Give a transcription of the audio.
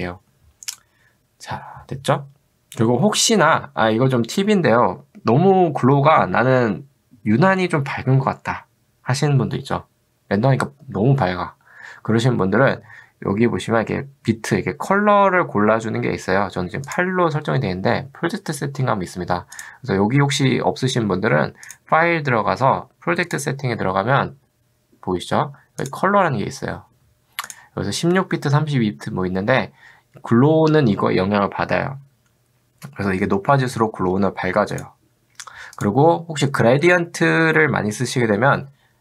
볼게요. 자, 됐죠? 그리고 혹시나 이거 좀 팁인데요. 너무 글로우가 나는 유난히 좀 밝은 것 같다 하시는 분도 있죠. 렌더하니까 너무 밝아. 그러시는 분들은 여기 보시면 이렇게 비트, 이렇게 컬러를 골라주는 게 있어요. 저는 지금 8로 설정이 되어 있는데 프로젝트 세팅하면 있습니다. 그래서 여기 혹시 없으신 분들은 파일 들어가서 프로젝트 세팅에 들어가면 보이시죠? 여기 컬러라는 게 있어요. 그래서 16비트, 32비트 뭐 있는데 글로우는 이거 영향을 받아요. 그래서 이게 높아질수록 글로우는 밝아져요. 그리고 혹시 그레디언트를 많이 쓰시게 되면